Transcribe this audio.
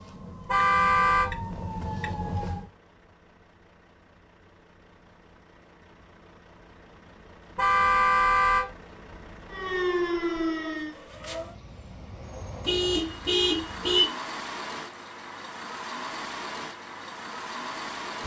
(no speech)